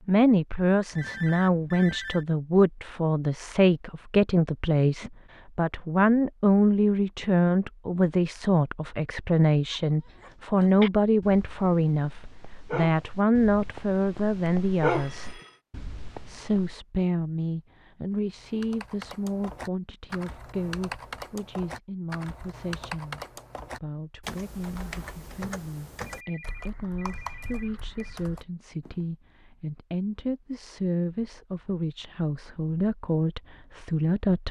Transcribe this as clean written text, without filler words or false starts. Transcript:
Many persons now went to the wood for the sake of getting the place, but one only returned with a sort of explanation, for nobody went far enough, that one not further than the others. So spare me, and receive the small quantity of gold which is in my possession. About pregnant with his family, and at last he reached a certain city, and entered the service of a rich householder called Sthuladatta.